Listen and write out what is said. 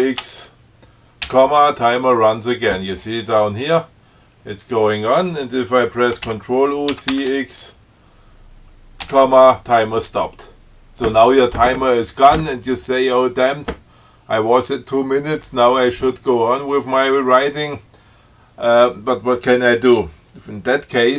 X, comma, timer runs again. You see it down here, it's going on, and if I press Ctrl O, CX, comma, timer stopped. So now your timer is gone and you say, oh damn, I was at 2 minutes, now I should go on with my writing, but what can I do? If in that case